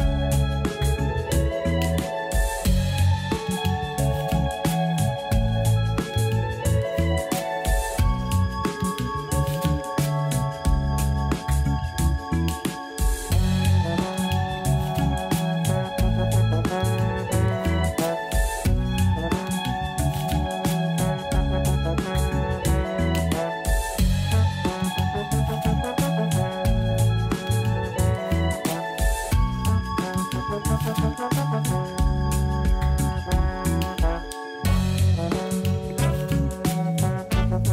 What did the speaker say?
(no speech)